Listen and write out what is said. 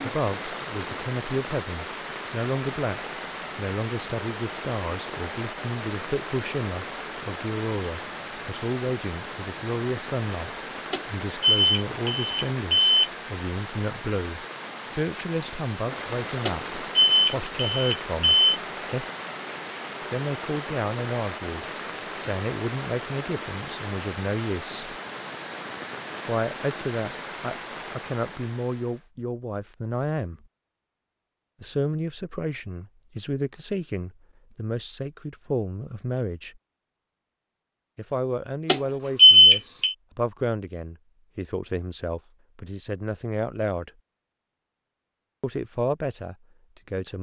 Above was the canopy of heaven, no longer black, no longer studded with stars or glistening with the fitful shimmer of the aurora, but all radiant with the glorious sunlight and disclosing all the splendours of the infinite blue. Spiritualist humbug waking up, Foster heard from. Then they called down and argued, saying it wouldn't make any difference and was of no use. Why, as to that, I cannot be more your wife than I am. The ceremony of separation is with the Kosekin the most sacred form of marriage. If I were only well away from this, above ground again, he thought to himself, but he said nothing out loud. He thought it far better to go to